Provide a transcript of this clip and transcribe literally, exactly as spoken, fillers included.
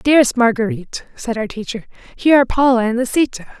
"Dearest Marguerite," said our teacher, "here are Paula and Lisita.